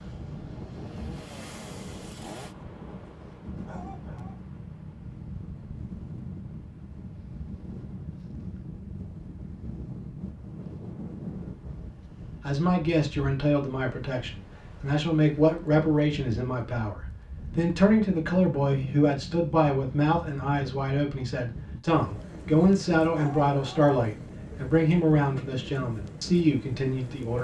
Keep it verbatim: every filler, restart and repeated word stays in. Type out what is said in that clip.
As my guest, you're entitled to my protection, and I shall make what reparation is in my power. Then turning to the colored boy who had stood by with mouth and eyes wide open, he said, Tom, go in the saddle and bridle Starlight, and bring him around for this gentleman. See you, continued the order.